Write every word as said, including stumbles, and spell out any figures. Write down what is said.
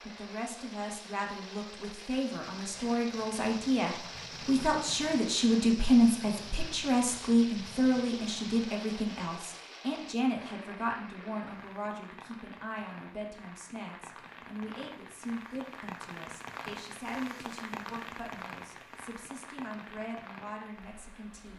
But the rest of us rather looked with favor on the Story Girl's idea. We felt sure that she would do penance as picturesquely and thoroughly as she did everything else. Aunt Janet had forgotten to warn Uncle Roger to keep an eye on our bedtime snacks, and we ate what seemed good unto us as she sat in the kitchen and worked buttonholes, subsisting on bread and water and Mexican tea.